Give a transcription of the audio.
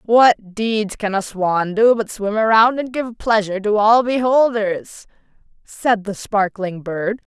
What deeds can a swan do but swim around and give pleasure to all beholders?" said the sparkling bird.